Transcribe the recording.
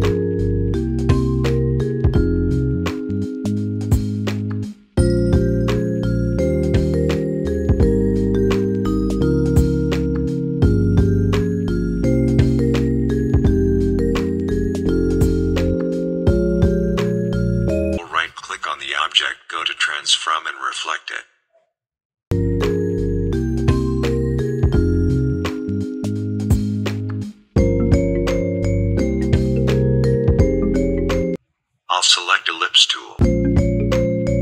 Right-click on the object, go to Transform and reflect it. I'll select Ellipse tool.